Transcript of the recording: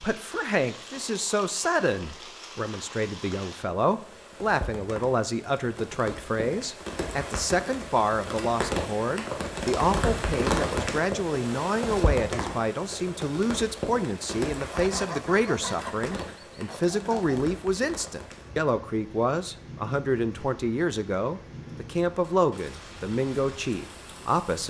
"But Frank, this is so sudden," remonstrated the young fellow, laughing a little as he uttered the trite phrase. At the second bar of the lost chord, the awful pain that was gradually gnawing away at his vitals seemed to lose its poignancy in the face of the greater suffering, and physical relief was instant. Yellow Creek was, 120 years ago, the camp of Logan, the Mingo chief. Opposite